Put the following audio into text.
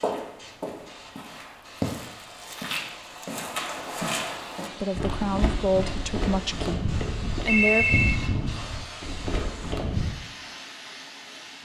Bit of the crown of gold, he took much keep. And there